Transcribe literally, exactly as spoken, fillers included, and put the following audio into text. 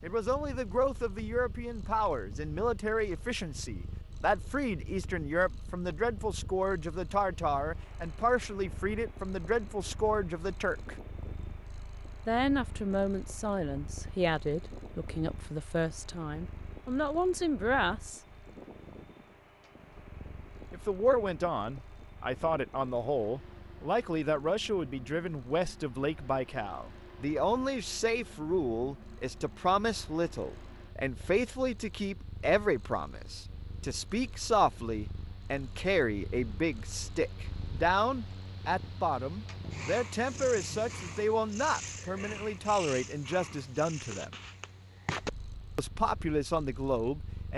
It was only the growth of the European powers in military efficiency that freed Eastern Europe from the dreadful scourge of the Tartar and partially freed it from the dreadful scourge of the Turk. Then, after a moment's silence, he added, looking up for the first time, "I'm not wanting brass." If the war went on, I thought it on the whole, likely that Russia would be driven west of Lake Baikal. The only safe rule is to promise little, and faithfully to keep every promise, to speak softly, and carry a big stick. Down at bottom, their temper is such that they will not permanently tolerate injustice done to them. The most populous on the globe,